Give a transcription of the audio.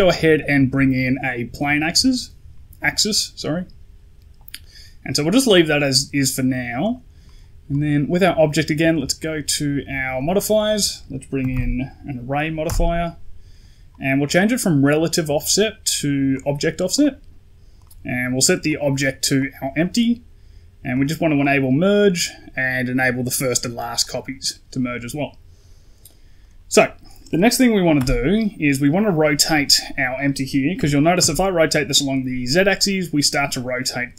Go ahead and bring in a plane axis, and so we'll just leave that as is for now. And then with our object again, let's go to our modifiers. Let's bring in an array modifier, and we'll change it from relative offset to object offset. And we'll set the object to our empty, and we just want to enable merge and enable the first and last copies to merge as well. So the next thing we want to do is we want to rotate our empty here, because you'll notice if I rotate this along the Z-axis, we start to rotate